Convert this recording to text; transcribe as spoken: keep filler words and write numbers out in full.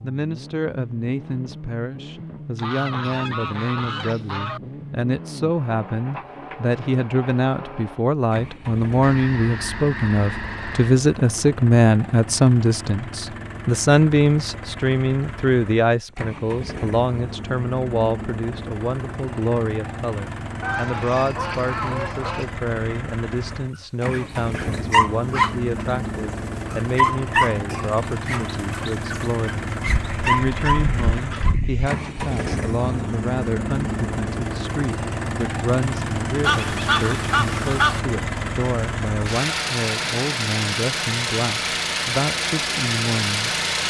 The minister of Nathan's parish was a young man by the name of Dudley, and it so happened that he had driven out before light on the morning we have spoken of to visit a sick man at some distance. The sunbeams streaming through the ice pinnacles along its terminal wall produced a wonderful glory of color, and the broad, sparkling crystal prairie and the distant snowy fountains were wonderfully attractive and made me pray for opportunity to explore them. In returning home, he had to pass along the rather unfrequented street which runs in the rear of the church and close to its door by a white-haired old man dressed in black, about six in the morning.